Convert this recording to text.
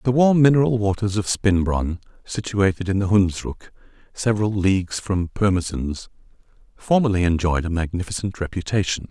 The warm mineral waters of Spinbronn, situated in the Hunsrück, several leagues from Pirmasens, formerly enjoyed a magnificent reputation.